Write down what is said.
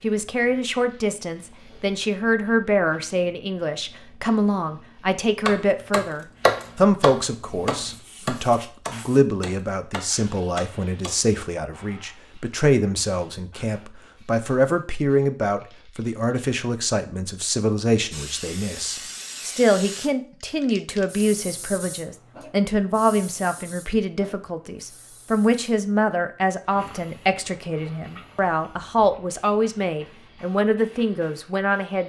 She was carried a short distance, then she heard her bearer say in English, "Come along, I take her a bit further." Some folks, of course, who talk glibly about the simple life when it is safely out of reach, betray themselves in camp by forever peering about for the artificial excitements of civilization which they miss. Still, he continued to abuse his privileges and to involve himself in repeated difficulties, from which his mother as often extricated him. A halt was always made, and one of the Fingoes went on ahead